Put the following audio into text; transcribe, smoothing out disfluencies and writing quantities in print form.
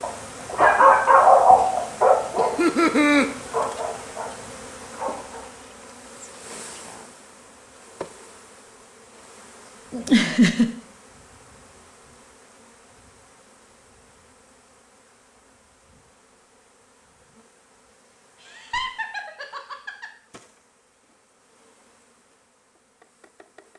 (no speech)